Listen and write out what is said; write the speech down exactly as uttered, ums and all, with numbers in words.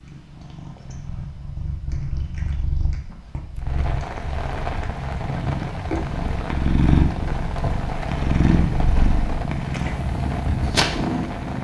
(no speech)